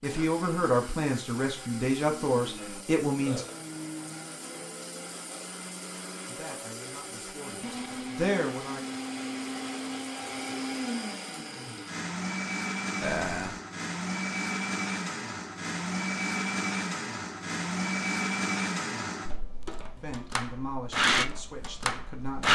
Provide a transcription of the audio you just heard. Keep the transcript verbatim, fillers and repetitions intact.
If he overheard our plans to rescue Dejah Thoris, it will mean... that I will not report it. There, when I... Uh... bent and demolished the light switch that it could not...